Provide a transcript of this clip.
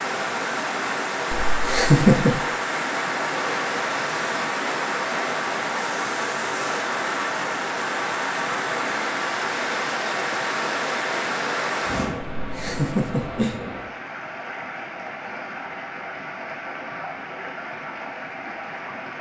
(no speech)